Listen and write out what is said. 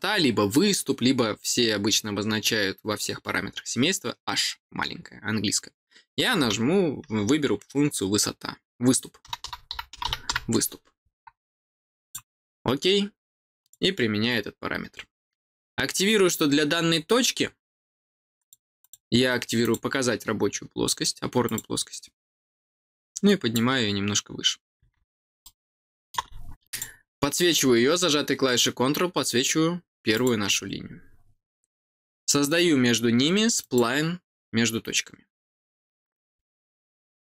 частота, либо выступ, либо все обычно обозначают во всех параметрах семейства h маленькое, английское. Я нажму, выберу функцию высота. Выступ. Окей. И применяю этот параметр. Активирую, что для данной точки я активирую показать рабочую плоскость, опорную плоскость. Ну и поднимаю ее немножко выше. Подсвечиваю ее, зажатой клавишей Ctrl, подсвечиваю первую нашу линию. Создаю между ними сплайн между точками.